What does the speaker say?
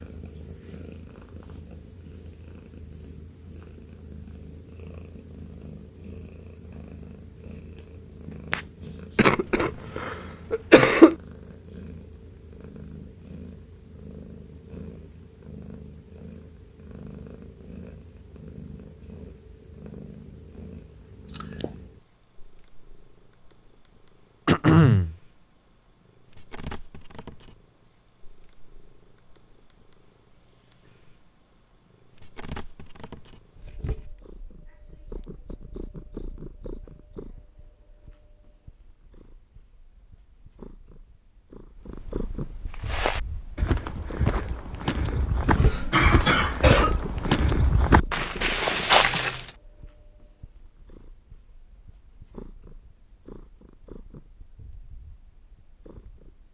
(no speech)